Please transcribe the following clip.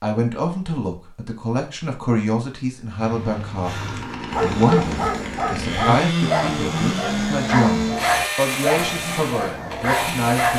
I went often to look at the collection of curiosities in Heidelberg Castle, and one day I surprised the people looking at my drum. Audacious Sovereign recognized